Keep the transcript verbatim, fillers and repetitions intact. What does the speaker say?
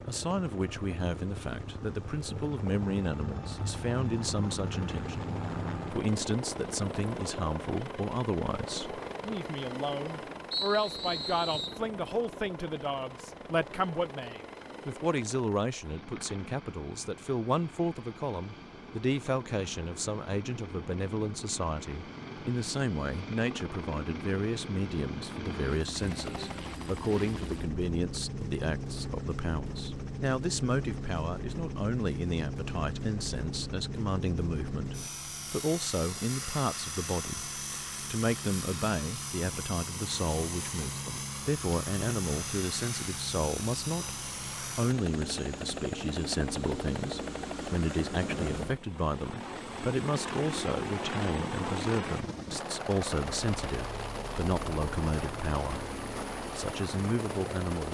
A sign of which we have in the fact that the principle of memory in animals is found in some such intention. For instance, that something is harmful or otherwise. Leave me alone, or else by God I'll fling the whole thing to the dogs, let come what may. With what exhilaration it puts in capitals that fill one-fourth of a column, the defalcation of some agent of a benevolent society. In the same way, nature provided various mediums for the various senses, according to the convenience of the acts of the powers. Now, this motive power is not only in the appetite and sense as commanding the movement, but also in the parts of the body, to make them obey the appetite of the soul which moves them. Therefore, an animal through the sensitive soul must not only receive the species of sensible things when it is actually affected by them, but it must also retain and preserve them. It's also the sensitive, but not the locomotive power, such as immovable animals